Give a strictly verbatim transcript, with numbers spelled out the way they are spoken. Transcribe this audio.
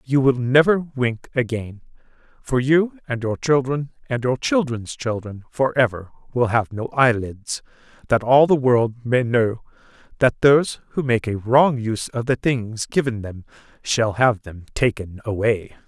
you will never wink again. For you and your children and your children's children forever will have no eyelids, that all the world may know that those who make a wrong use of the things given them shall have them taken away.